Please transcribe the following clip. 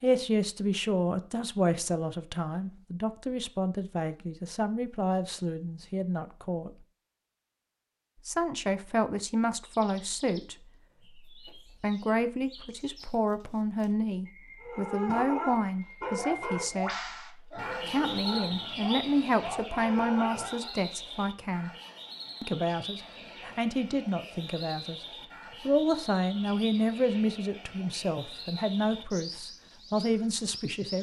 Yes, to be sure, it does waste a lot of time. The doctor responded vaguely to some reply of Sludin's he had not caught. Sancho felt that he must follow suit, and gravely put his paw upon her knee, with a low whine, as if he said, "Count me in, and let me help to pay my master's debt if I can." Think about it, and he did not think about it. But all the same, though he never admitted it to himself, and had no proofs, not even suspicious